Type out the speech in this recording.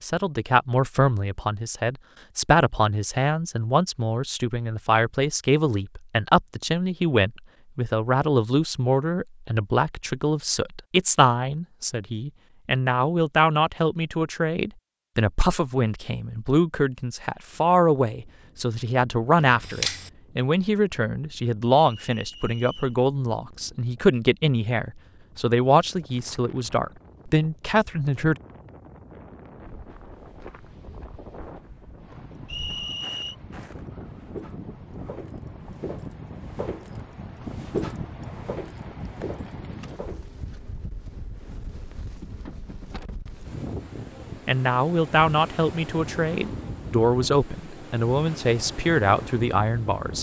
settled the cap more firmly upon his head, spat upon his hands, and once more stooping in the fireplace, gave a leap, and up the chimney he went, with a rattle of loose mortar and a black trickle of soot. "It's thine," said he, "and now wilt thou not help me to a trade?" Then a puff of wind came and blew Curdken's hat far away, so that he had to run after it, and when he returned she had long finished putting up her golden locks, and he couldn't get any hair, so they watched the geese till it was dark. Then Catherine had heard "And now wilt thou not help me to a trade?" The door was opened, and a woman's face peered out through the iron bars.